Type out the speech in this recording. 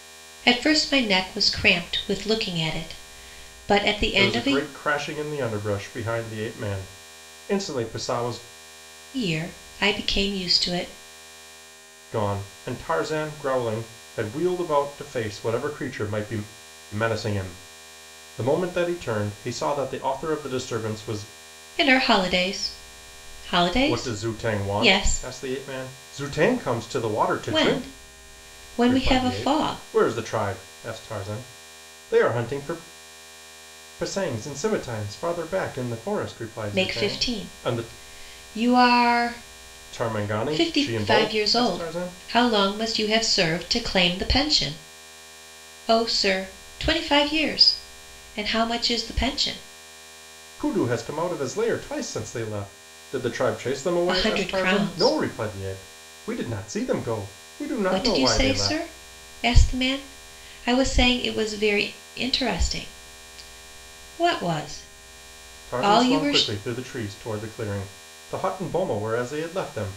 At first my neck was cramped with looking at it, but at the end of a great crashing in the underbrush behind the ape-man. Instantly Pasawa's year, I became used to it. Gone, and Tarzan, growling, had wheeled about to face whatever creature might be menacing him. The moment that he turned, he saw that the author of the disturbance was in our holidays. Holidays? What does Zutang want? Yes, asked the ape-man. Zutang comes to the water to drink. When we have a thaw. Where is the tribe? Asked Tarzan. They are hunting for pasangs and scimitines farther back in the forest, replied Zutang. Make 15. You are Tarmangani, 55 years old. How long must you have served to claim the pension? Oh, sir, 25 years. And how much is the pension? Kudu has come out of his lair twice since they left. Did the tribe chase them away? 100 crowns. No, replied the ape. We did not see them go. We do not know why they left. What did you say, sir? Asked the man. I was saying it was very interesting. What was? Tarzan swung quickly through the trees toward the clearing. The hut and boma were as they had left them.